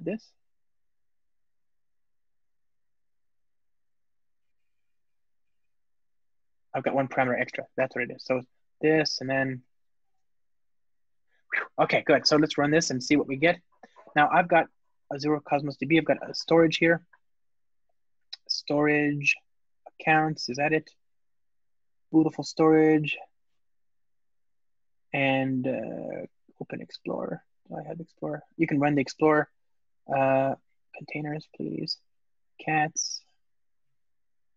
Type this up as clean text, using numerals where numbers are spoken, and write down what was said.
this. I've got one parameter extra. That's what it is. So this and then, okay, good. So let's run this and see what we get. Now I've got Azure Cosmos DB. I've got a storage here. Storage accounts, is that it? Beautiful storage. And open Explorer. Do I have Explorer? You can run the Explorer. Containers, please. Cats.